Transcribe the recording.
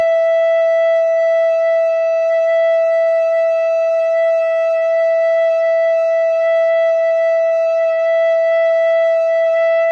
(no speech)